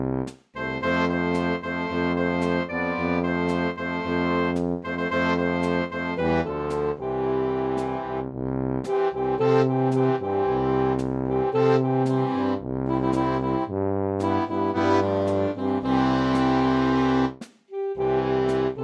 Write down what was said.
(no speech)